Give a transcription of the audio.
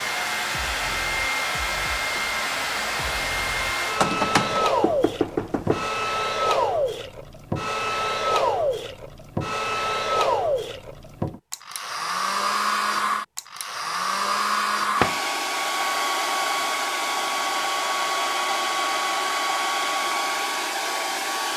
(no speech)